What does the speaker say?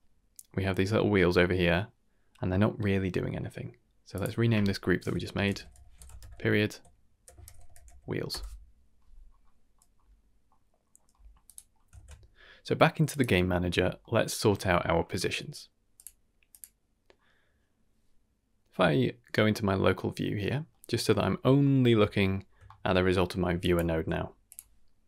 we have these little wheels over here, and they're not really doing anything. So let's rename this group that we just made, period, wheels. So back into the game manager, let's sort out our positions. If I go into my local view here, just so that I'm only looking at the result of my viewer node now,